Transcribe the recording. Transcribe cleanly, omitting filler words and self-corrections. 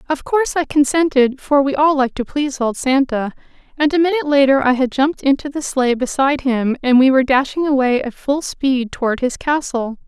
Of course I consented, for we all like to please old Santa, and a minute later I had jumped into the sleigh beside him and we were dashing away at full speed toward his castle.